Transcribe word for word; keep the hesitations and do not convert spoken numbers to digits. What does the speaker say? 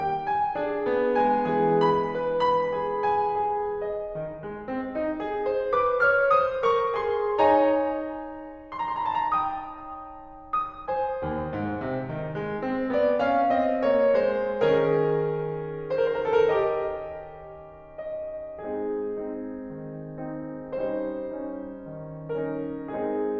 (no speech)